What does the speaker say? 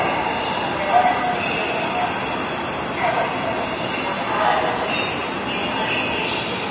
(no speech)